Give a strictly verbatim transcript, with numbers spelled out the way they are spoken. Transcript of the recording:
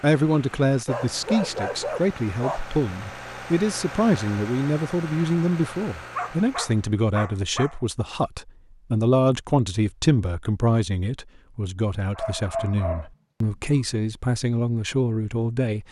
Everyone declares that the ski sticks greatly help pulling. It is surprising that we never thought of using them before. The next thing to be got out of the ship was the hut, and the large quantity of timber comprising it was got out this afternoon. Cases passing along the shore route all day